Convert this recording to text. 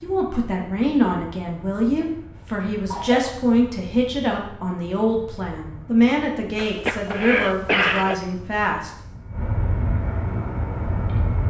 You won't put that rein on again, will you?" For he was just going to hitch it up on the old plan. The man at the gate said the river was rising fast.